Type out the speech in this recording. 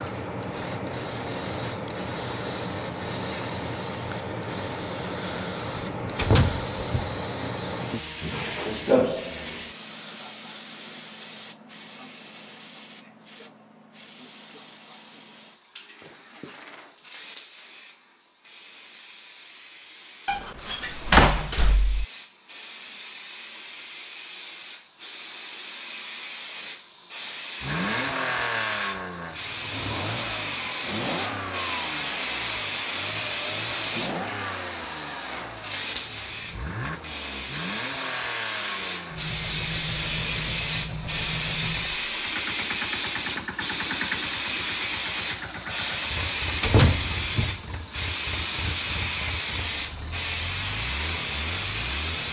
Steps.